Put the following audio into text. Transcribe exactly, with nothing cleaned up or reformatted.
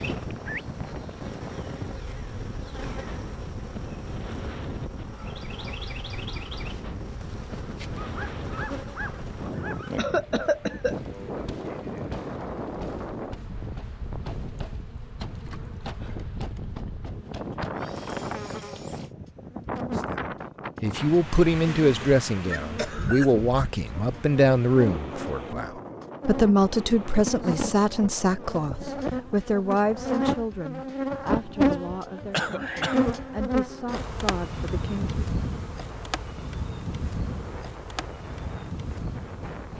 If you will put him into his dressing gown, we will walk him up and down the room for a while. But the multitude presently sat in sackcloth, with their wives and children, after the law of their country, and besought God for the kingdom.